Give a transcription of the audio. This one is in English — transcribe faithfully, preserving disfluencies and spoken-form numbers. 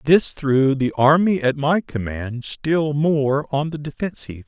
This threw the army at my command still more on the defensive.